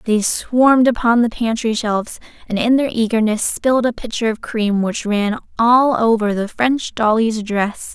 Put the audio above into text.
They swarmed upon the pantry shelves, and in their eagerness spilled a pitcher of cream which ran all over the French dolly's dress.